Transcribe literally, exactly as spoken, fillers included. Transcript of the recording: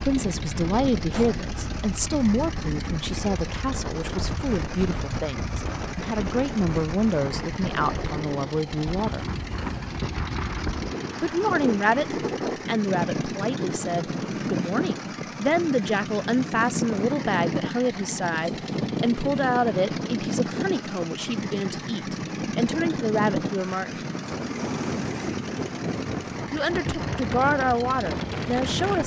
Princess was delighted to hear this, and still more pleased when she saw the castle, which was full of beautiful things, and had a great number of windows looking out upon the lovely blue water. "Good morning, Rabbit," and the Rabbit politely said, "Good morning." Then the Jackal unfastened the little bag that hung at his side, and pulled out of it a piece of honeycomb which he began to eat, and turning to the Rabbit he remarked, "You undertook to guard our water; now show us